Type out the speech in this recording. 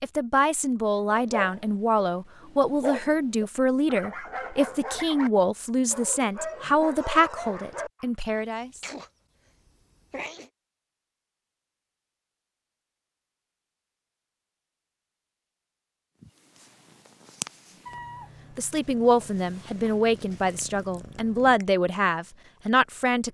If the bison bull lie down and wallow, what will the herd do for a leader? If the king wolf lose the scent, how will the pack hold it? In paradise? The sleeping wolf in them had been awakened by the struggle, and blood they would have, and not frantic